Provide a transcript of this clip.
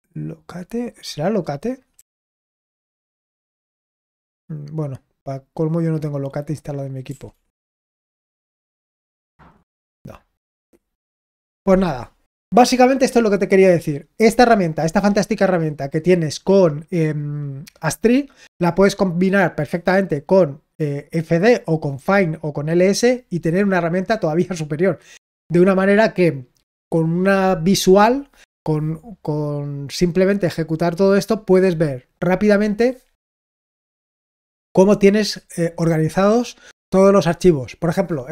Locate. ¿Será Locate? Bueno, para colmo yo no tengo Locate instalado en mi equipo. No. Pues nada. Básicamente esto es lo que te quería decir. Esta herramienta, esta fantástica herramienta que tienes con Astri, la puedes combinar perfectamente con FD o con Find o con LS y tener una herramienta todavía superior. De una manera que con una visual, con simplemente ejecutar todo esto, puedes ver rápidamente cómo tienes organizados todos los archivos. Por ejemplo,